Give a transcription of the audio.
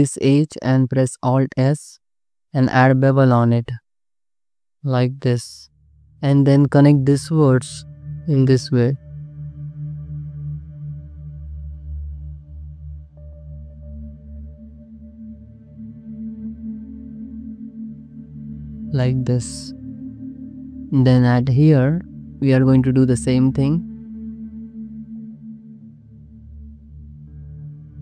this H and press Alt S and add bevel on it like this, and then connect these words in this way. Like this. Then at here we are going to do the same thing.